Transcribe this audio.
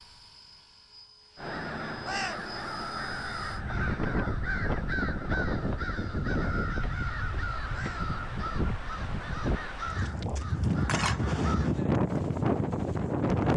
(no speech)